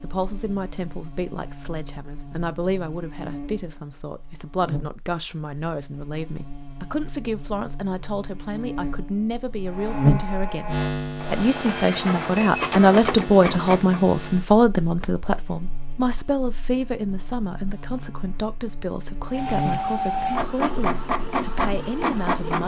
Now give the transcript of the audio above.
The pulses in my temples beat like sledgehammers, and I believe I would have had a fit of some sort if the blood had not gushed from my nose and relieved me. I couldn't forgive Florence, and I told her plainly I could never be a real friend to her again. At Euston Station I got out, and I left a boy to hold my horse and followed them onto the platform. My spell of fever in the summer and the consequent doctor's bills have cleaned out my coffers completely. To pay any amount of money